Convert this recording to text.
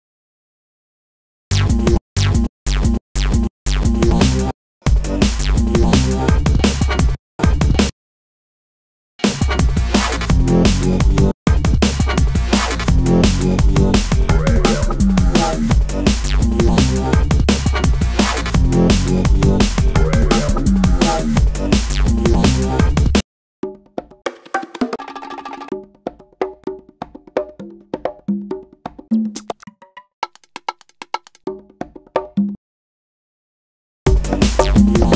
(no speech)